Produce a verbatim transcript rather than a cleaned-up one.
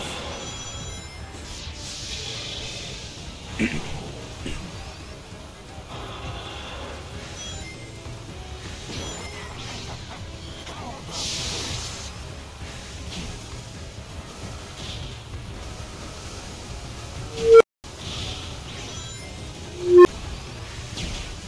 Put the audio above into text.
(no speech)